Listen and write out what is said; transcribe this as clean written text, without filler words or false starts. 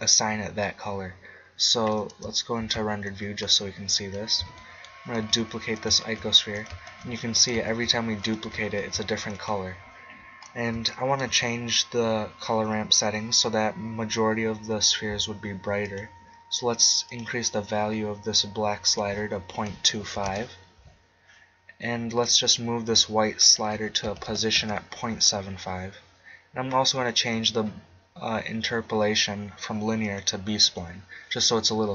assign it that color. So let's go into rendered view just so we can see this. I'm going to duplicate this icosphere, and you can see every time we duplicate it, it's a different color. And I want to change the color ramp settings so that majority of the spheres would be brighter. So let's increase the value of this black slider to 0.25. And let's just move this white slider to a position at 0.75. And I'm also going to change the interpolation from linear to B-spline, just so it's a little